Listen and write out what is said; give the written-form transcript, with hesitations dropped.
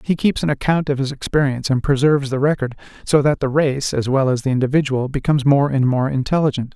He keeps an account of his experience and preserves the record so that the race, as well as the individual, becomes more and more intelligent.